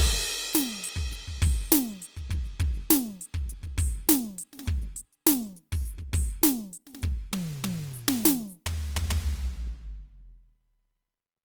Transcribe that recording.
(no speech)